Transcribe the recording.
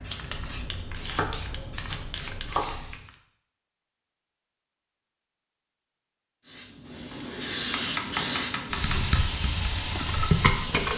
(no speech)